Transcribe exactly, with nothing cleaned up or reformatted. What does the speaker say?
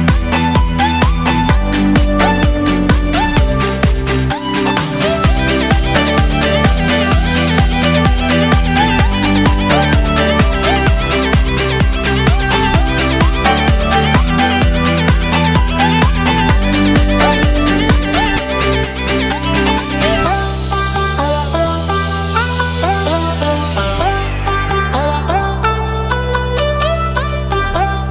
(no speech)